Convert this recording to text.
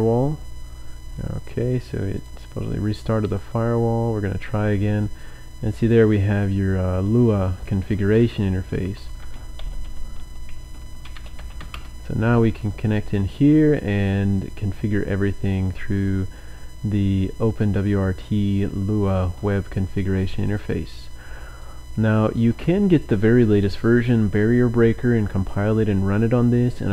wall. Okay, so it supposedly restarted the firewall. We're going to try again, and see there we have your Lua configuration interface. So now we can connect in here and configure everything through the OpenWRT Lua web configuration interface. Now you can get the very latest version, Barrier Breaker, and compile it and run it on this, and